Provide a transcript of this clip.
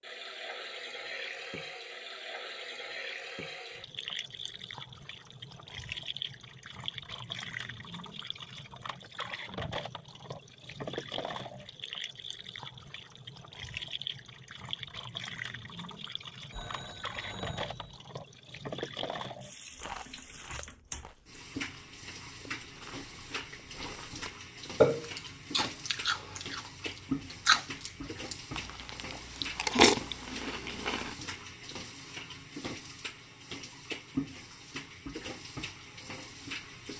(no speech)